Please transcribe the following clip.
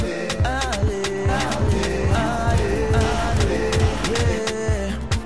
(no speech)